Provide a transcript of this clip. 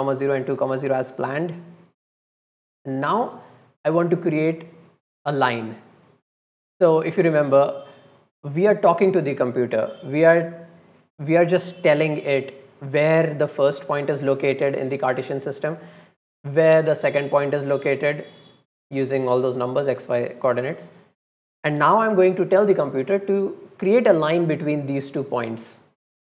0 and 2, 0 as planned. And now I want to create a line. So if you remember, we are talking to the computer. We are just telling it where the first point is located in the Cartesian system, where the second point is located using all those numbers, XY coordinates. And now I'm going to tell the computer to create a line between these 2 points.